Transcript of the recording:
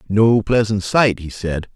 "No pleasant sight," he said.